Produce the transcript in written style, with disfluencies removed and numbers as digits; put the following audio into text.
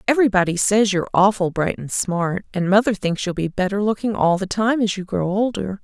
Everybody says you're awful bright and smart, and Mother thinks you'll be better looking all the time as you grow older.